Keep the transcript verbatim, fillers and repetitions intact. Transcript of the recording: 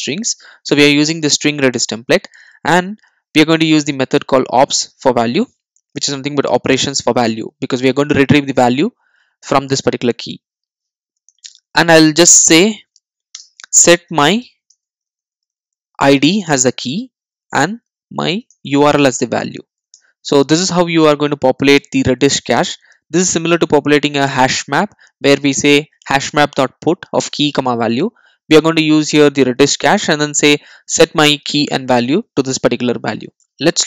strings. So we are using the string Redis template, and we are going to use the method called ops for value, which is nothing but operations for value, because we are going to retrieve the value from this particular key. And I'll just say set my I D as the key and my U R L as the value. So this is how you are going to populate the Redis cache. This is similar to populating a hash map, where we say hash map.put of key comma value. We are going to use here the Redis cache and then say set my key and value to this particular value. Let's